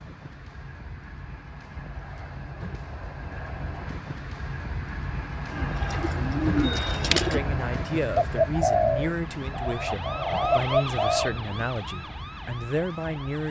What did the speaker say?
To bring an idea of the reason nearer to intuition by means of a certain analogy, and thereby nearer